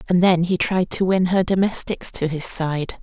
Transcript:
and then he tried to win her domestics to his side.